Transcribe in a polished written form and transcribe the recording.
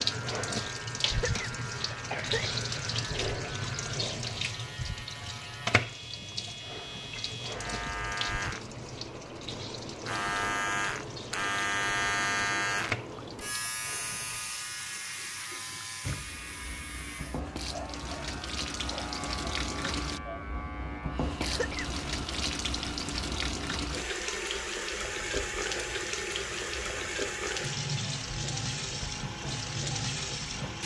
(no speech)